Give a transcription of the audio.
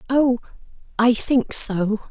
Oh, I think so.